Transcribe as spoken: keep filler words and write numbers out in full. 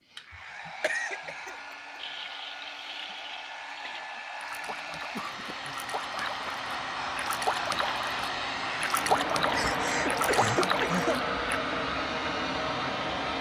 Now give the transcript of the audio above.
(no speech)